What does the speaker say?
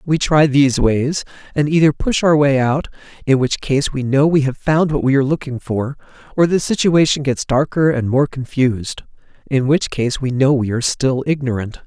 We try these ways and either push our way out, in which case we know we have found what we are looking for, or the situation gets darker and more confused, in which case we know we are still ignorant.